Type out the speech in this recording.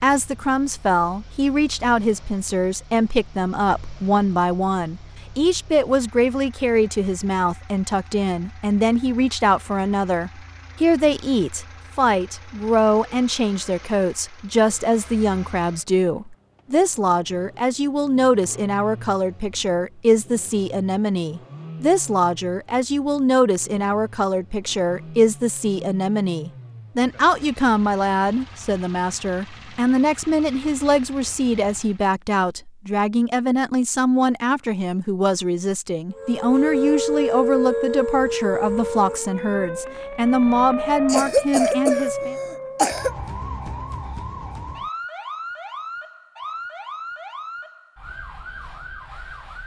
As the crumbs fell, he reached out his pincers and picked them up, one by one. Each bit was gravely carried to his mouth and tucked in, and then he reached out for another. Here they eat, fight, grow, and change their coats, just as the young crabs do. This lodger, as you will notice in our colored picture, is the sea anemone. This lodger, as you will notice in our colored picture, is the sea anemone. "Then out you come, my lad," said the master, and the next minute his legs were seed as he backed out, dragging evidently someone after him who was resisting. The owner usually overlooked the departure of the flocks and herds, and the mob had marked him and his family.